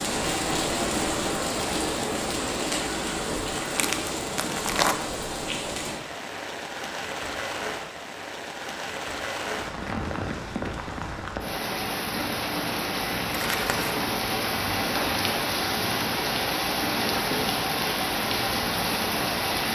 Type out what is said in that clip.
(no speech)